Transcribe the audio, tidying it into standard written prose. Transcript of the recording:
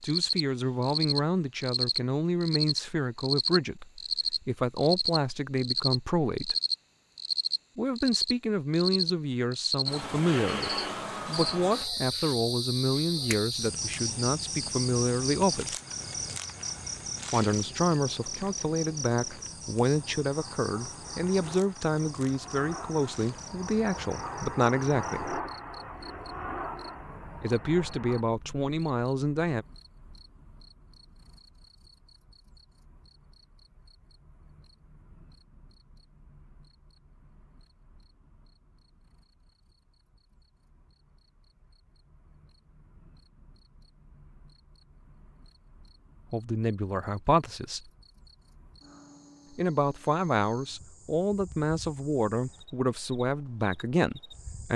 Two spheres revolving around each other can only remain spherical if rigid. If at all plastic, they become prolate. We have been speaking of millions of years somewhat familiarly. But what, after all, is a million years that we should not speak familiarly of it? Modern astronomers have calculated back when it should have occurred, and the observed time agrees very closely with the actual, but not exactly. It appears to be about 20 miles in diameter. Of the nebular hypothesis. In about 5 hours, all that mass of water would have swept back again,